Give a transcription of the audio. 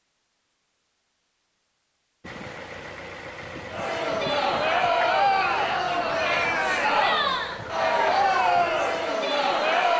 (no speech)